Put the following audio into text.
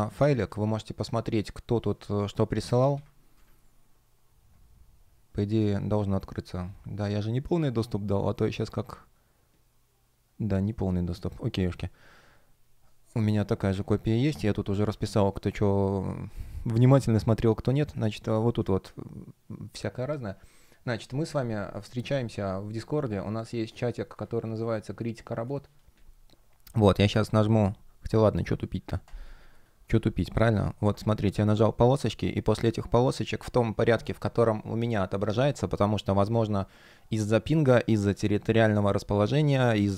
файлик. Вы можете посмотреть, кто тут что присылал. По идее, должно открыться. Да, я же не полный доступ дал, а то сейчас как... Да, не полный доступ. Окейушки. У меня такая же копия есть. Я тут уже расписал, кто что внимательно смотрел, кто нет. Значит, вот тут вот всякое разное. Значит, мы с вами встречаемся в Дискорде. У нас есть чатик, который называется «Критика работ». Вот, я сейчас нажму... Хотя ладно, что тупить-то? Что тупить, правильно? Вот смотрите, я нажал полосочки, и после этих полосочек в том порядке, в котором у меня отображается, потому что, возможно, из-за пинга, из-за территориального расположения, из-за